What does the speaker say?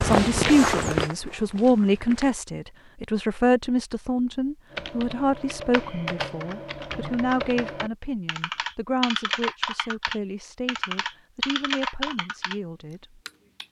Some dispute arose, which was warmly contested. It was referred to Mr. Thornton, who had hardly spoken before, but who now gave an opinion, the grounds of which were so clearly stated that even the opponents yielded.